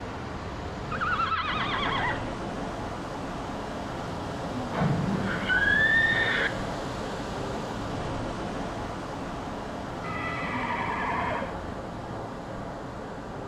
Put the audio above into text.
(no speech)